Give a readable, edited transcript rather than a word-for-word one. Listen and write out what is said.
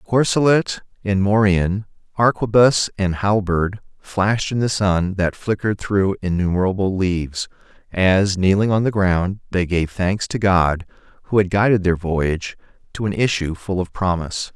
Corselet and morion, arquebus and halberd flashed in the sun that flickered through innumerable leaves, as, kneeling on the ground, they gave thanks to God, who had guided their voyage to an issue full of promise.